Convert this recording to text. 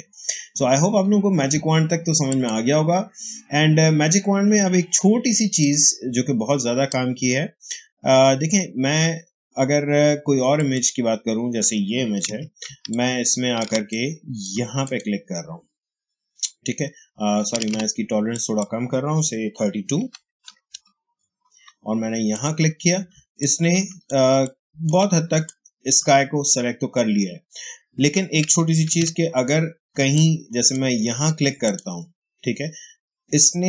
So I hope आप लोगों को मैजिक वांड तक तो समझ में आ गया होगा। एंड मैजिक वांड में अब एक छोटी सी चीज जो कि बहुत ज्यादा काम की है, देखें मैं अगर कोई और इमेज की बात करूं, जैसे ये इमेज है, मैं इसमें आकर के यहाँ पे क्लिक कर रहा हूँ, ठीक है, सॉरी मैं इसकी टॉलरेंस थोड़ा कम कर रहा हूँ, से 32, और मैंने यहाँ क्लिक किया, इसने बहुत हद तक स्काई को सेलेक्ट तो कर लिया है। लेकिन एक छोटी सी चीज के अगर कहीं जैसे मैं यहाँ क्लिक करता हूँ, ठीक है, इसने